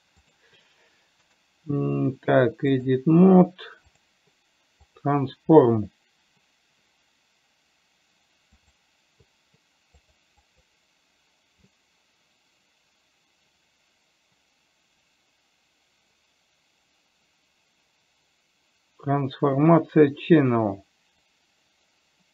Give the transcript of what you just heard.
Так, Edit Mode, Transform. Трансформация Channel.